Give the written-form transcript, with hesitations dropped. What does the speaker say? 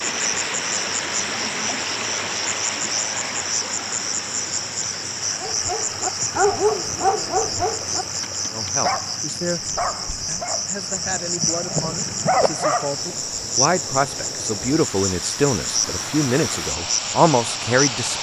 Oh, help. Is there... Has the hat any blood upon it since he faltered? Wide prospect, so beautiful in its stillness, but a few minutes ago, almost carried despair.